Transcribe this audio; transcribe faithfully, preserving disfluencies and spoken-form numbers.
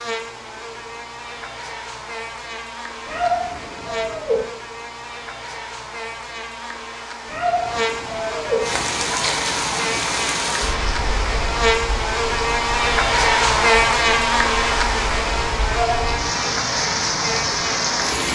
(no speech)